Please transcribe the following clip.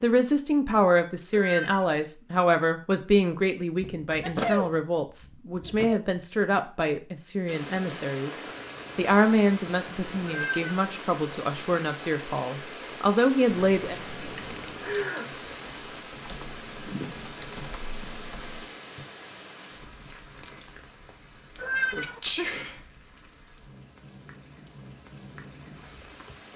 The resisting power of the Syrian allies, however, was being greatly weakened by internal revolts, which may have been stirred up by Assyrian emissaries. The Aramaeans of Mesopotamia gave much trouble to Ashur-natsir-pal. Although he had laid